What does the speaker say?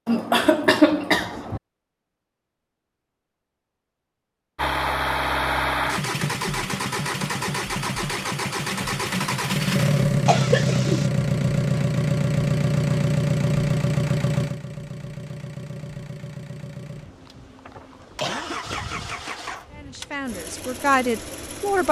Spanish founders were guided more by